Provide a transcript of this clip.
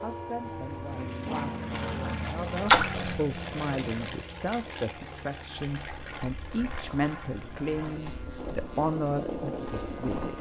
A center-right party like the other, both smiling with self-satisfaction and each mentally claiming the honor of this visit.